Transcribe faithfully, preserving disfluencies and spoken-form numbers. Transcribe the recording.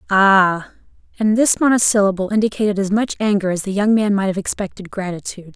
Ah, and this monosyllable indicated as much anger as the young man might have expected gratitude.